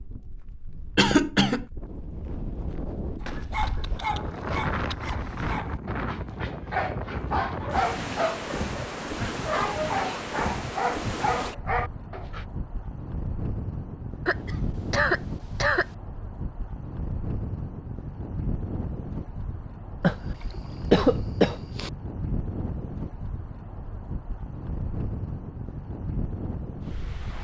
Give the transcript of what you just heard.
(no speech)